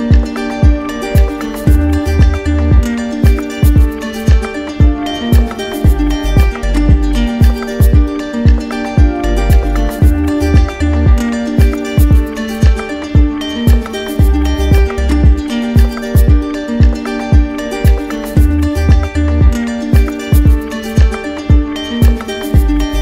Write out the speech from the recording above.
(no speech)